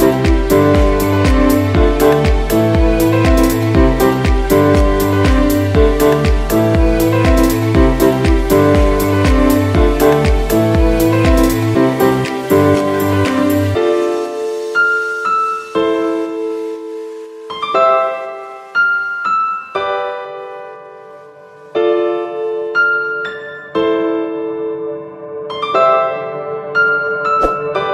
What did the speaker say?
(no speech)